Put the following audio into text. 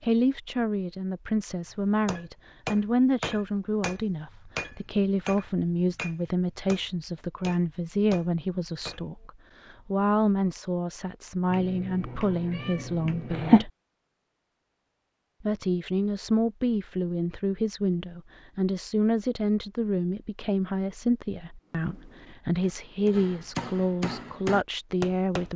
Caliph Chariot and the princess were married, and when their children grew old enough, the Caliph often amused them with imitations of the Grand Vizier when he was a stork, while Mansour sat smiling and pulling his long beard. That evening a small bee flew in through his window, and as soon as it entered the room it became Hyacinthia, and his hideous claws clutched the air with